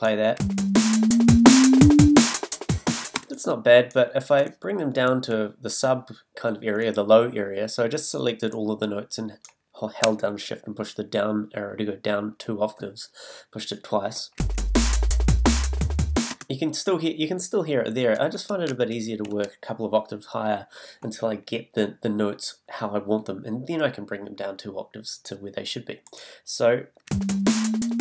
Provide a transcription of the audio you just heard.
Play that. That's not bad, but if I bring them down to the sub kind of area, the low area, so I just selected all of the notes and held down shift and pushed the down arrow to go down 2 octaves, pushed it twice. You can still hear it there. I just find it a bit easier to work a couple of octaves higher until I get the notes how I want them, and then I can bring them down 2 octaves to where they should be. So